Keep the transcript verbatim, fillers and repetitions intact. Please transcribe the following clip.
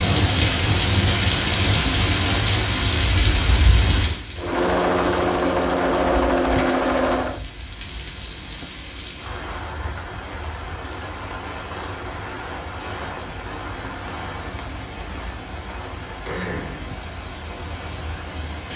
(no speech)